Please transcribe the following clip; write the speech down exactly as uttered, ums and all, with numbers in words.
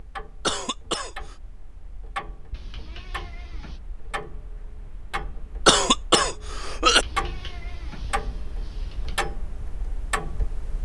(no speech)